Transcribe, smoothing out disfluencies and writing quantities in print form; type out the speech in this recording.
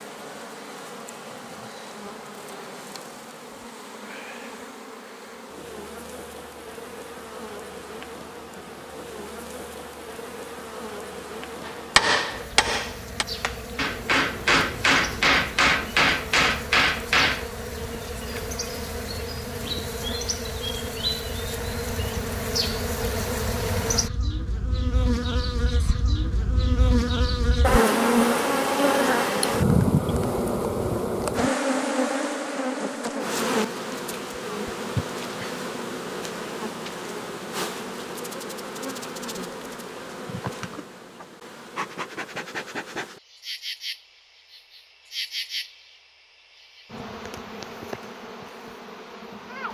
(no speech)